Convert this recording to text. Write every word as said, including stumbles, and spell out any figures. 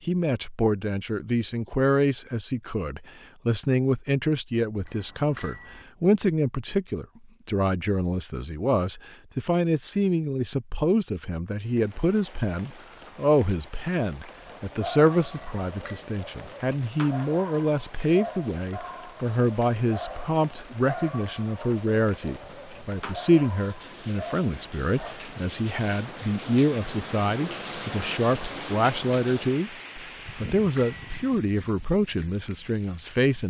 He met Boarddancer these inquiries as he could, listening with interest yet with discomfort, wincing in particular, dry journalist as he was, to find it seemingly supposed of him that he had put his pen, oh his pen, at the service of private distinction. Hadn't he more or less paved the way for her by his prompt recognition of her rarity, by preceding her in a friendly spirit, as he had the ear of society, with a sharp flashlight or two? But there was a purity of reproach in Missus Stringham's face and